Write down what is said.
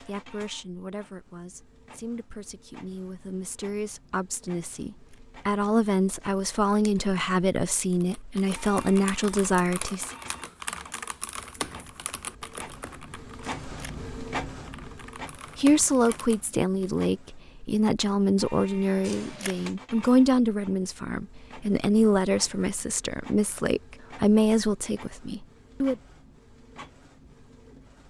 The apparition, whatever it was, seemed to persecute me with a mysterious obstinacy. At all events, I was falling into a habit of seeing it, and I felt a natural desire to see. Here soliloquied Stanley Lake in that gentleman's ordinary vein. I'm going down to Redmond's farm, and any letters for my sister, Miss Lake, I may as well take with me.